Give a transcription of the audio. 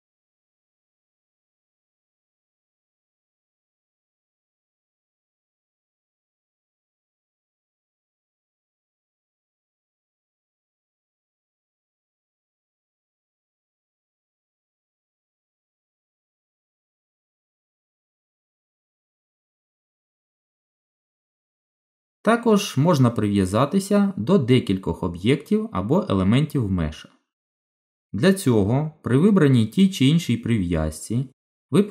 Також можна прив'язатися до декількох об'єктів або елементів меша. Для цього при вибраній тій чи іншій прив'язці ви